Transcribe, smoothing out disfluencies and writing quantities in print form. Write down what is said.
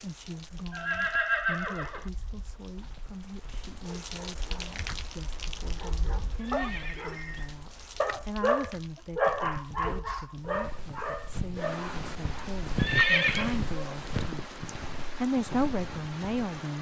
and she was gone into a peaceful sleep from which she easily aroused just before dawn. Henry might have gone out, and I was in the thick of being engaged to the nightclub at the St. Regis Hotel and trying to arrange a concert. And there's no regular mail then.